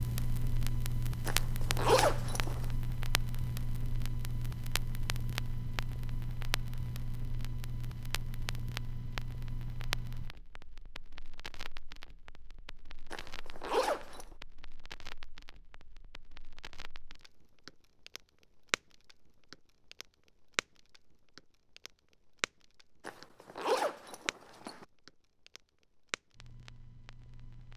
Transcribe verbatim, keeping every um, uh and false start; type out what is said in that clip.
(no speech)